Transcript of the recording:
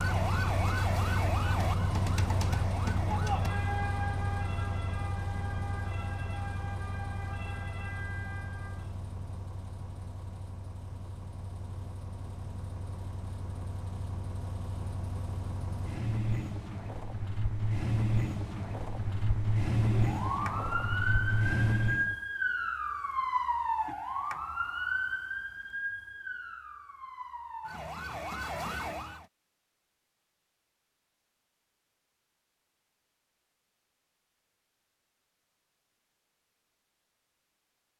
(no speech)